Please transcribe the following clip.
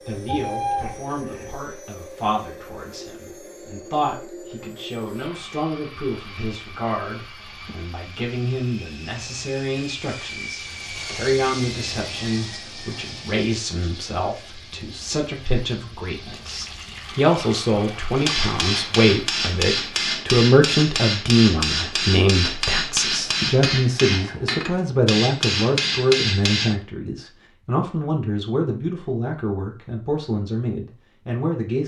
Neil performed the part of a father towards him, and thought he could show no stronger proof of his regard than by giving him the necessary instructions to carry on the deception which had raised himself to such a pitch of greatness. He also sold 20 pounds weight of it to a merchant of Dinan named Taxis. The Japanese city is surprised by the lack of large stores and manufactories, and often wonders where the beautiful lacquer work and porcelains are made, and where the gay